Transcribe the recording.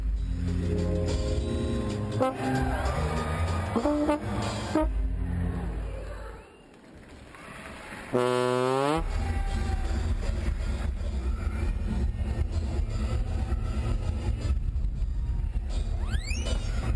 (no speech)